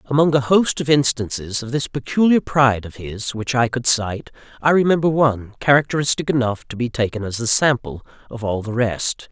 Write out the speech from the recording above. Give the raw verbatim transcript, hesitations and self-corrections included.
Among a host of instances of this peculiar pride of his which I could cite, I remember one, characteristic enough to be taken as the sample of all the rest.